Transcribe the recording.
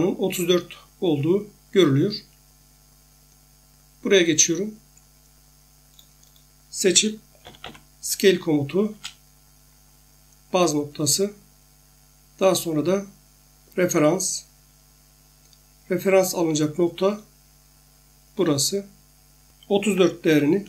34 olduğu görülüyor. Buraya geçiyorum. Seçip Scale komutu, baz noktası, daha sonra da referans alınacak nokta burası. 34 değerini